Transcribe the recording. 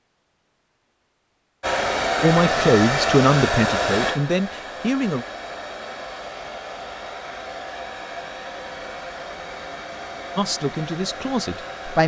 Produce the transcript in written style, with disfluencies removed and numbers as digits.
all my clothes to an under-petticoat, and then, hearing a must look into this closet.